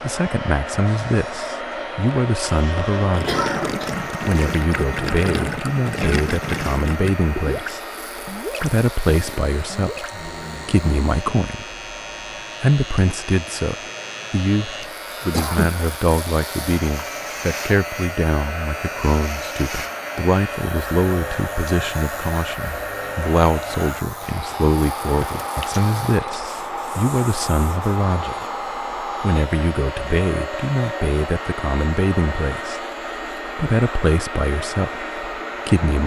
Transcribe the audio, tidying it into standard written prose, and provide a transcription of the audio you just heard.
The second maxim is this: you are the son of a Raja. Whenever you go to bathe, do not bathe at the common bathing place, but at a place by yourself. Give me my coin. And the prince did so. The youth, with his manner of dog-like obedience, sat carefully down like a crone stupid. The rifle was lowered to a position of caution, and the loud soldier came slowly forward. The maxim is this: you are the son of a Raja. Whenever you go to bathe, do not bathe at the common bathing place, but at a place by yourself. Give me